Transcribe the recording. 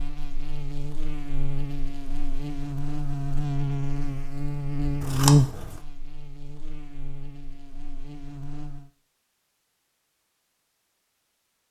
(no speech)